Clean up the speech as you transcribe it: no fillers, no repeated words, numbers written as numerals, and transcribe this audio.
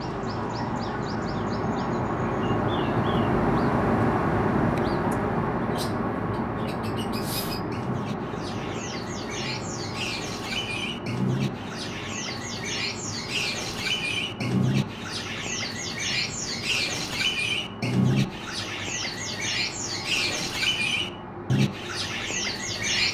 (no speech)